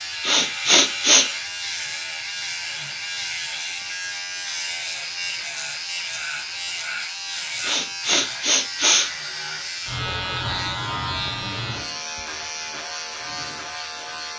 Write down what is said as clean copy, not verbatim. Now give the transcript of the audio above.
(no speech)